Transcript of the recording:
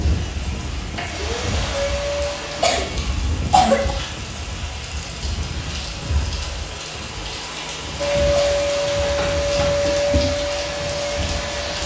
(no speech)